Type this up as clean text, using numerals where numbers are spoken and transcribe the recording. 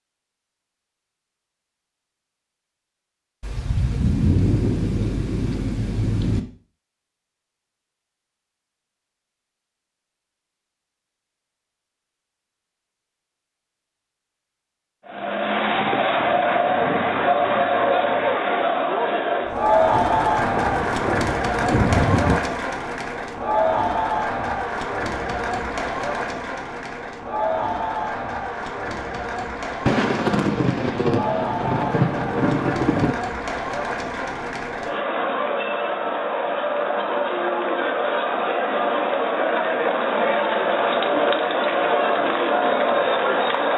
(no speech)